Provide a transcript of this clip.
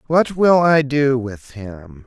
What will I do with him?